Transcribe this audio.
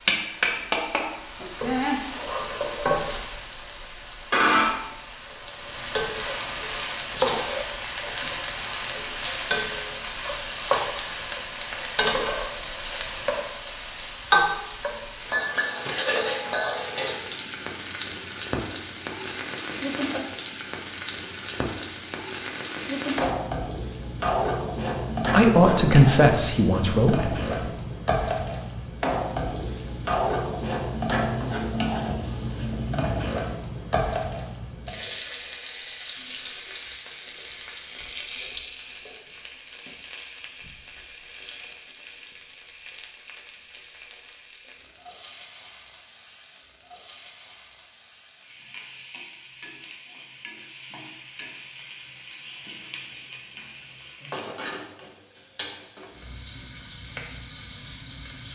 Okay. I ought to confess, he once wrote,